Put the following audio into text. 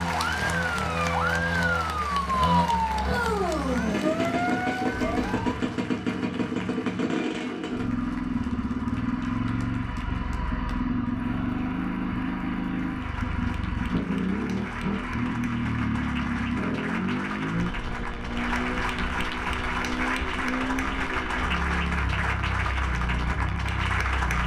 (no speech)